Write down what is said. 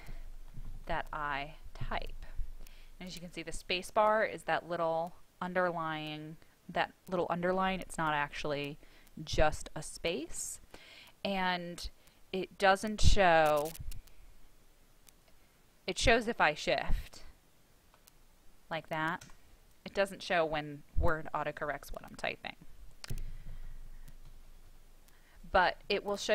that I type. And as you can see, the space bar is that little underline. It's not actually just a space, and it doesn't show. It shows if I shift like that. It doesn't show when Word autocorrects what I'm typing, but it will show